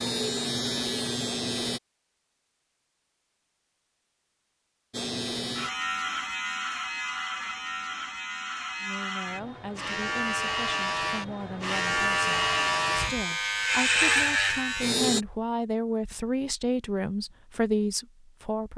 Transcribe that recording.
More narrow as to be insufficient for more than one person. Still, I could not comprehend why there were 3 staterooms for these 4 persons.